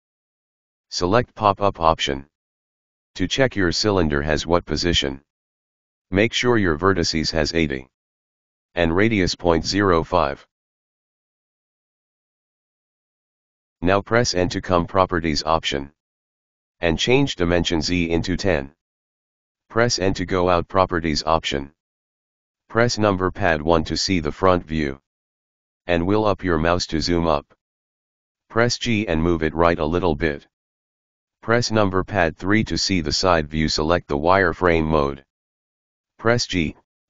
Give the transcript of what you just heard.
Select pop-up option. To check your cylinder has what position. Make sure your vertices has 80. And radius 0.05. Now press N to come Properties option. And change dimension Z into 10. Press N to go out Properties option. Press number pad 1 to see the front view. And wheel up your mouse to zoom up. Press G and move it right a little bit. Press number pad 3 to see the side view. Select the wireframe mode. Press G,